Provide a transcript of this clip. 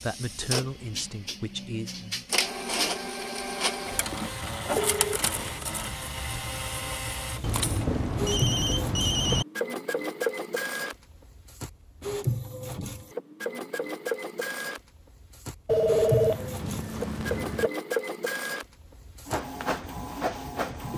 that maternal instinct which is.